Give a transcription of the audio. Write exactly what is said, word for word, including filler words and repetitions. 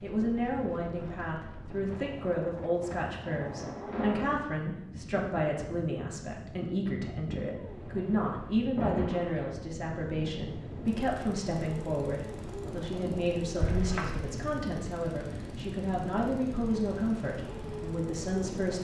It was a narrow winding path through a thick grove of old Scotch firs, and Catherine, struck by its gloomy aspect and eager to enter it, could not, even by the general's disapprobation, be kept from stepping forward. Though she had made herself mistress of its contents, however, she could have neither repose nor comfort, and with the sun's first